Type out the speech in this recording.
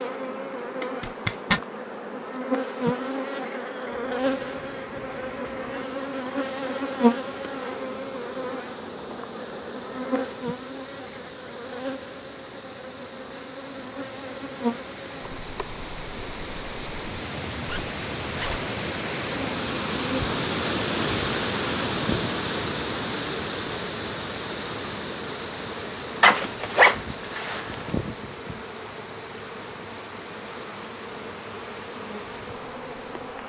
(no speech)